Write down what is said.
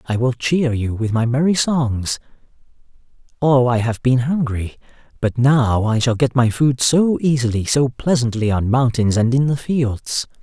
I will cheer you with my merry songs. Oh, I have been hungry, but now I shall get my food so easily, so pleasantly on mountains and in the fields.